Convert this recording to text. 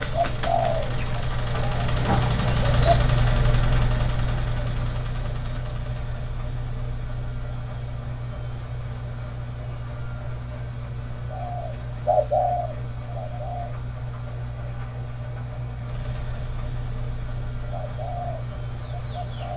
(no speech)